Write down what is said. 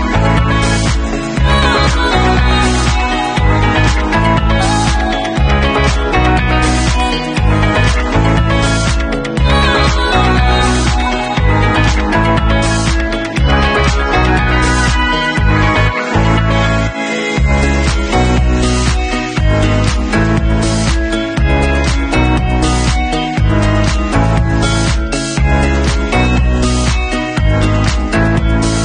(no speech)